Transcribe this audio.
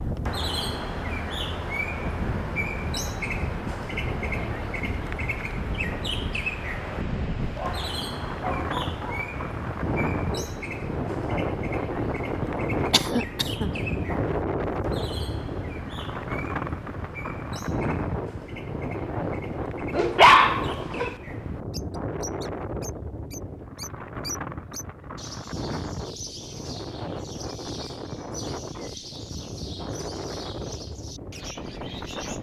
(no speech)